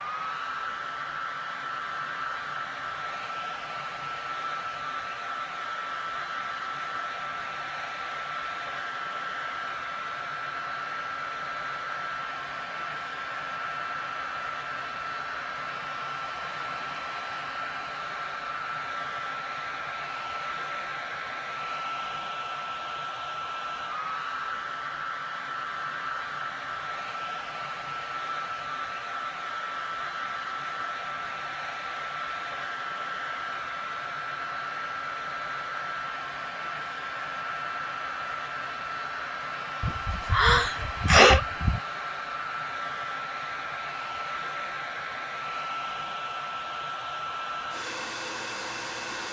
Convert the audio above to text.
(no speech)